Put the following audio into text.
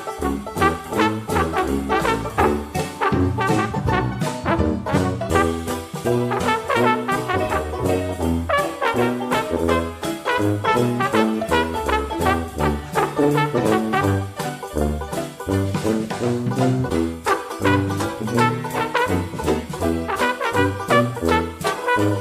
(no speech)